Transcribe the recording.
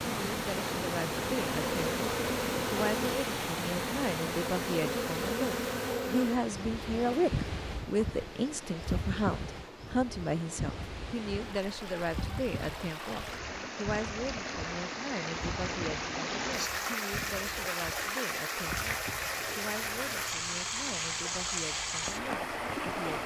interessante berarti. Okay. While the Indian man in the backyard alone, he has been here a week, with the instinct of a hound, hunting by himself. He knew that I should arrive today at 10 o'clock. He was waiting for me at 9 in the backyard alone. He knew that I should arrive today at 10 o'clock. He was waiting for me at 9 in the backyard alone.